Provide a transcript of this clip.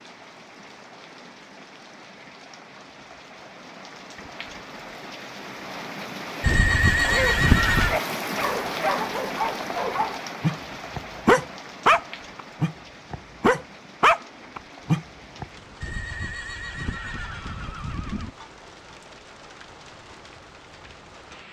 (no speech)